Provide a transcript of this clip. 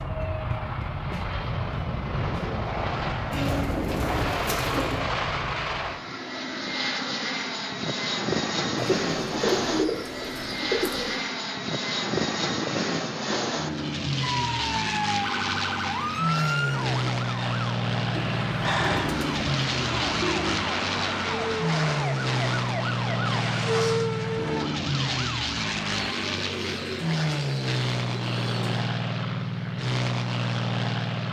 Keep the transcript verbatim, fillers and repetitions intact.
(no speech)